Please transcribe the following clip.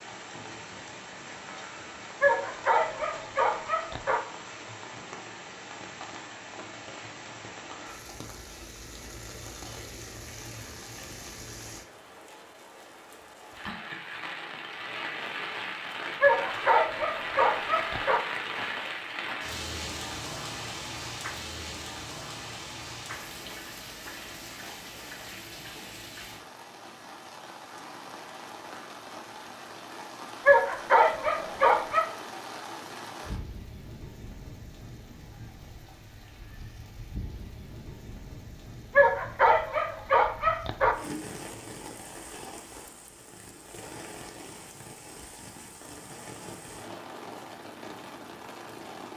(no speech)